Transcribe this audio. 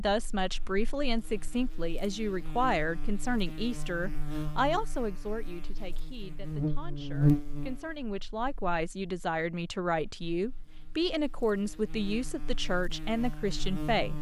thus much briefly and succinctly as you required concerning Easter, I also exhort you to take heed that the tonsure, concerning which likewise you desired me to write to you, be in accordance with the use of the Church and the Christian faith.